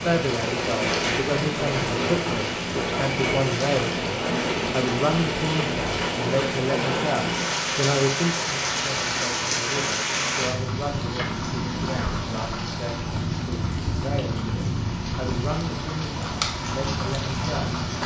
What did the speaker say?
Sadly, I recall that every time I took notes which answered one right, I would run the page back and let myself. Then I would think to myself in my room, so I would run the risk of being correct, not instead of being right at the end. I would run the page back and let myself.